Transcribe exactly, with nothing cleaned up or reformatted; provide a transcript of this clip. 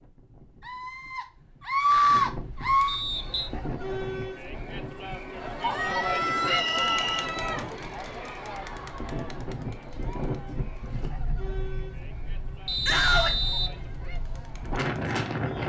(no speech)